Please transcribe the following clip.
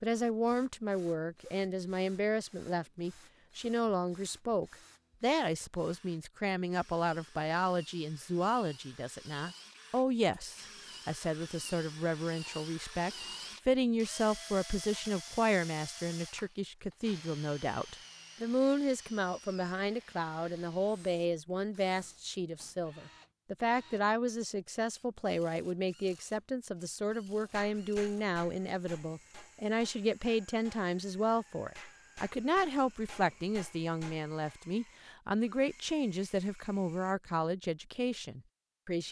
But as I warmed to my work, and as my embarrassment left me, she no longer spoke. That, I suppose, means cramming up a lot of biology and zoology, does it not? Oh, yes, I said with a sort of reverential respect, fitting yourself for a position of choir master in a Turkish cathedral, no doubt. The moon has come out from behind a cloud, and the whole bay is one vast sheet of silver. The fact that I was a successful playwright would make the acceptance of the sort of work I am doing now inevitable, and I should get paid 10 times as well for it. I could not help reflecting, as the young man left me, on the great changes that have come over our college education.